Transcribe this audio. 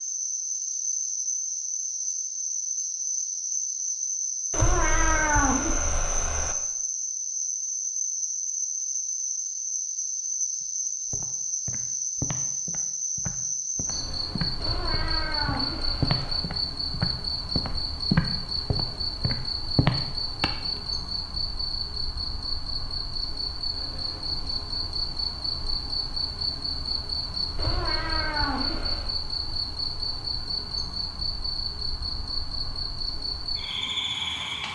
(no speech)